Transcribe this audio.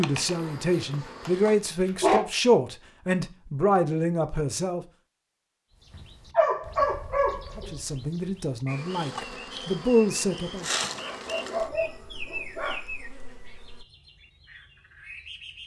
The salutation, the great Sphinx stopped short, and, bridling up herself, touches something that it does not like. The bull set up a